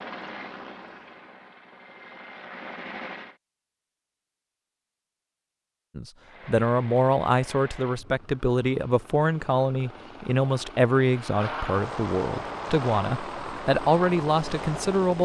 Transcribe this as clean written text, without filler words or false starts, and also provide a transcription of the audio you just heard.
That are a moral eyesore to the respectability of a foreign colony in almost every exotic part of the world. Tijuana had already lost a considerable